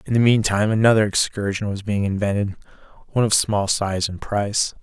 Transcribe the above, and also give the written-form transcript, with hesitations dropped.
In the meantime, another excursion was being invented, one of small size and price.